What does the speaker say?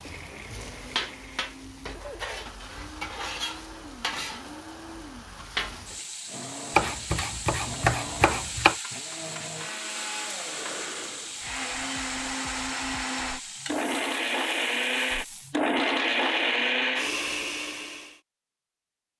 (no speech)